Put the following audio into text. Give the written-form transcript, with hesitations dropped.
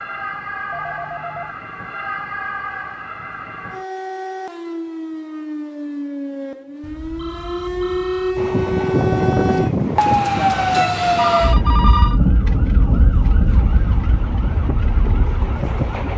(no speech)